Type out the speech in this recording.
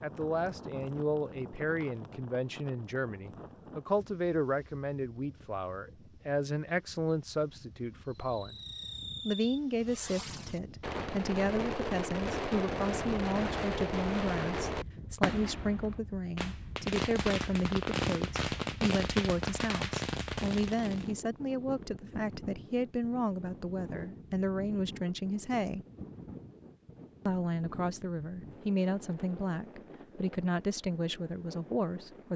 At the last annual Apiarian Convention in Germany, a cultivator recommended wheat flour as an excellent substitute for pollen. Levine gave a sieve to it, and together with the peasants, who were crossing a long stretch of mown grass, slightly sprinkled with rain, to get their bread from the heap of cakes, he went towards his house. Only then he suddenly awoke to the fact that he had been wrong about the weather, and the rain was drenching his hay. Plowland across the river, he made out something black, but he could not distinguish whether it was a horse or